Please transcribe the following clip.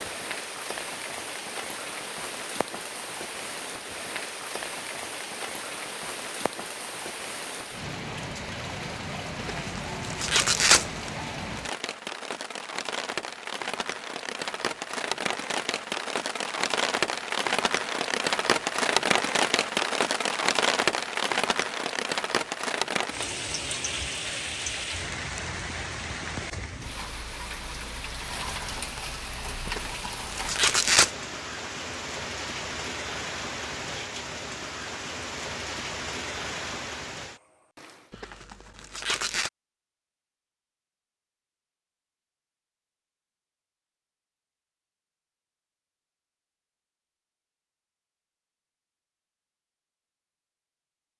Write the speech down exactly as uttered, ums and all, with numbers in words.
(no speech)